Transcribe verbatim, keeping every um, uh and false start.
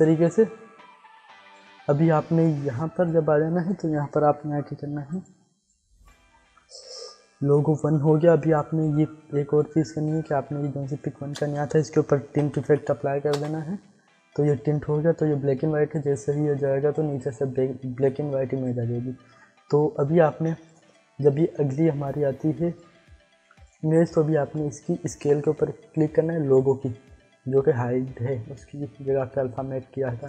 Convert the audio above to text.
तरीके से अभी आपने यहाँ पर जब आ जाना है तो यहाँ पर आपने आके करना है लोगो वन हो गया। अभी आपने ये एक और चीज़ करनी है कि आपने ये जो से पिक वन करना था इसके ऊपर टिंट इफेक्ट अप्लाई कर देना है। तो ये टिंट हो गया, तो ये ब्लैक एंड वाइट है, जैसे ही ये जाएगा तो नीचे से ब्लैक एंड वाइट इमेज आ जाएगी। तो अभी आपने जब ये अगली हमारी आती है इमेज तो अभी आपने इसकी स्केल के ऊपर क्लिक करना है, लोगो की जो कि हाइट है उसकी जगह पे अल्फ़ा मैट किया था